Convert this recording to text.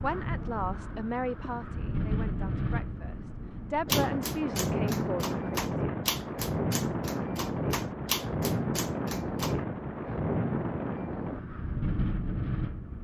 When at last, a merry party, they went down to breakfast, Deborah and Susan came forward to praise him.